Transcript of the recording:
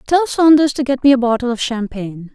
Tell Saunders to get me a bottle of champagne.